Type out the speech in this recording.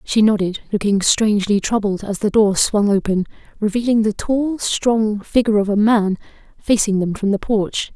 She nodded, looking strangely troubled as the door swung open, revealing the tall, strong figure of a man facing them from the porch.